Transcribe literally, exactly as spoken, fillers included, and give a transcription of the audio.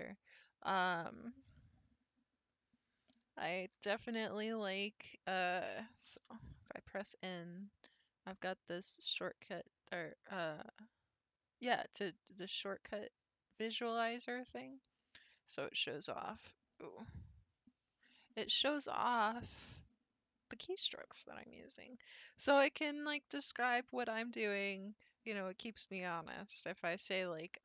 Um, I definitely like, uh, so if I press N, I've got this shortcut, or, uh, yeah, to the shortcut visualizer thing. So it shows off, ooh, it shows off the keystrokes that I'm using. So I can like describe what I'm doing, you know, it keeps me honest. If I say like,